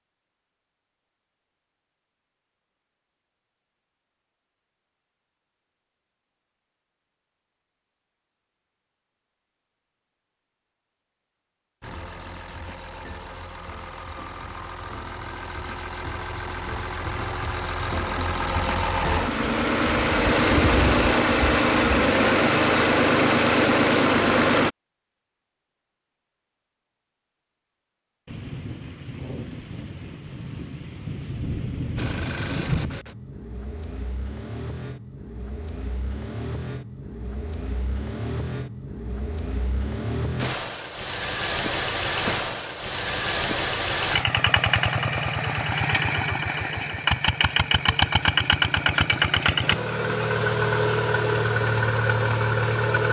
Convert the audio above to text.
(no speech)